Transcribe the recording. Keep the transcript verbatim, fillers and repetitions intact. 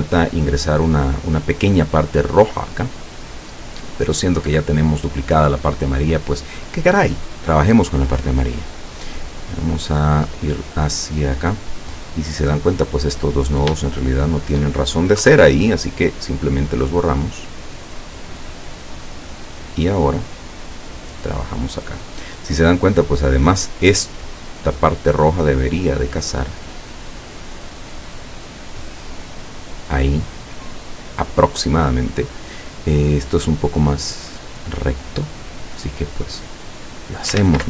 ingresar una, una pequeña parte roja acá, pero siendo que ya tenemos duplicada la parte amarilla, pues qué caray, trabajemos con la parte amarilla. Vamos a ir hacia acá, y si se dan cuenta, pues estos dos nodos en realidad no tienen razón de ser ahí, así que simplemente los borramos. Y ahora trabajamos acá. Si se dan cuenta, pues además esta parte roja debería de casar ahí aproximadamente. Eh, esto es un poco más recto, así que pues lo hacemos